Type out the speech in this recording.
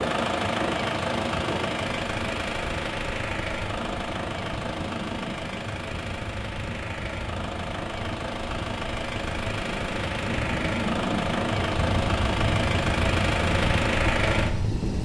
(no speech)